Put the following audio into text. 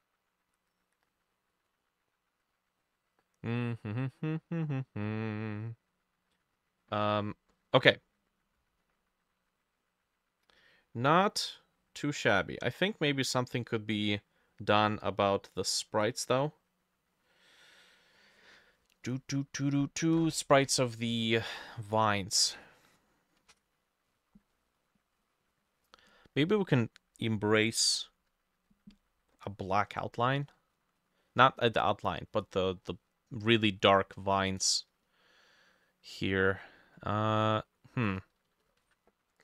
Okay. Not too shabby. I think maybe something could be done about the sprites, though. Sprites of the vines. Maybe we can embrace a black outline. Not the outline, but the really dark vines here.